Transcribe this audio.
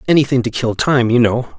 Anything to kill time, you know.